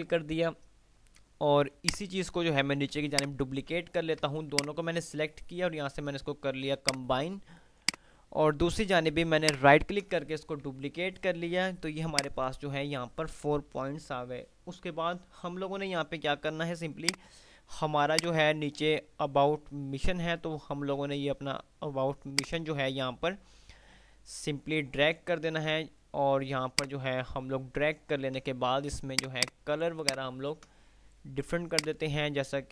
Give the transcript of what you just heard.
कर दिया और इसी चीज़ को जो है मैं नीचे की जानिब डुप्लीकेट कर लेता हूँ। दोनों को मैंने सिलेक्ट किया और यहाँ से मैंने इसको कर लिया कंबाइन और दूसरी जानिब भी मैंने राइट क्लिक करके इसको डुप्लीकेट कर लिया। तो ये हमारे पास जो है यहाँ पर 4 पॉइंट्स आ गए। उसके बाद हम लोगों ने यहाँ पे क्या करना है, सिंपली हमारा जो है नीचे अबाउट मिशन है, तो हम लोगों ने ये अपना अबाउट मिशन जो है यहाँ पर सिंपली ड्रैग कर देना है और यहाँ पर जो है हम लोग ड्रैग कर लेने के बाद इसमें जो है कलर वगैरह हम लोग डिफरेंट कर देते हैं। जैसा